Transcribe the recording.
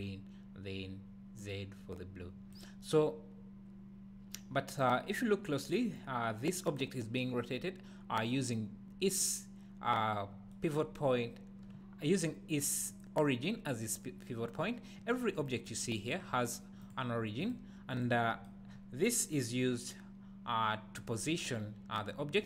green, then Z for the blue. So but if you look closely, this object is being rotated using its pivot point, using its origin as its pivot point. Every object you see here has an origin, and this is used to position the object